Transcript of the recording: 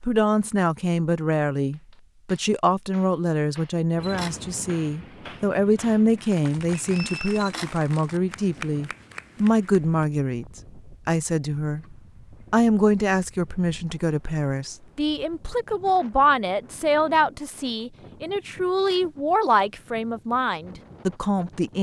Prudence now came but rarely, but she often wrote letters which I never asked to see, though every time they came they seemed to preoccupy Marguerite deeply. "My good Marguerite," I said to her, "I am going to ask your permission to go to Paris." The implacable Bonnet sailed out to sea in a truly warlike frame of mind. The Comte